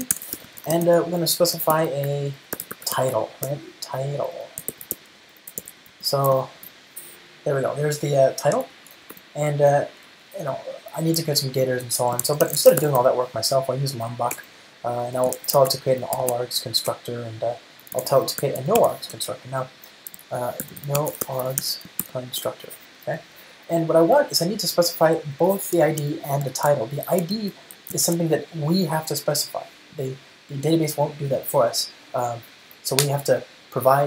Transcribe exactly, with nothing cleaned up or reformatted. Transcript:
And uh, we're going to specify a title, right? Title. So there we go. There's the uh, title, and uh, you know I need to create some getters and so on. So, but instead of doing all that work myself, I'll use Lombok, uh, and I'll tell it to create an all-args constructor, and uh, I'll tell it to create a no-args constructor. Now, uh, no-args constructor. Okay, and what I want is I need to specify both the I D and the title. The I D is something that we have to specify. The the database won't do that for us, um, so we have to provide